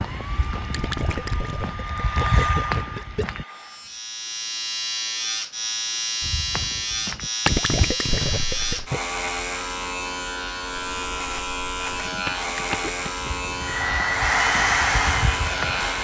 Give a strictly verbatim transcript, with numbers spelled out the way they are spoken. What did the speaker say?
(no speech)